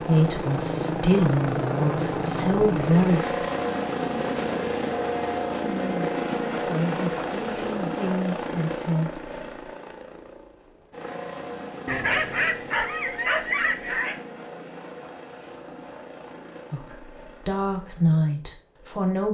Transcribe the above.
It was still in the woods, so very still. Trees sang his evening hymn and said, "Dark night, for no